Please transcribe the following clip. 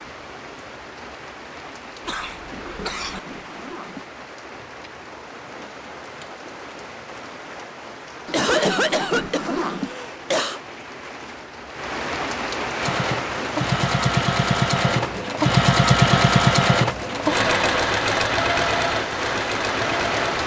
(no speech)